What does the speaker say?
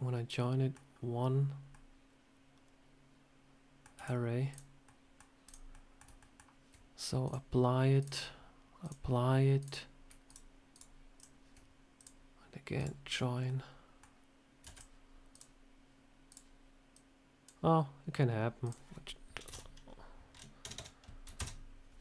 when I join it one array. So apply it, and again join. Oh, it can happen.